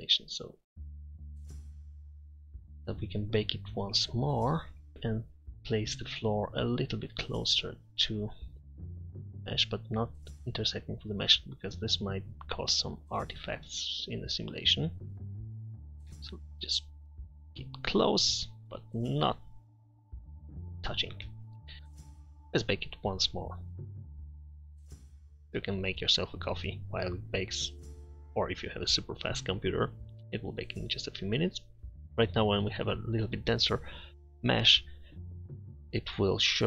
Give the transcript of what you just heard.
so that we can bake it once more and place the floor a little bit closer to mesh, but not intersecting to the mesh, because this might cause some artifacts in the simulation. So just get close but not touching. Let's bake it once more. You can make yourself a coffee while it bakes, or if you have a super fast computer, it will bake in just a few minutes. Right now, when we have a little bit denser mesh, it will show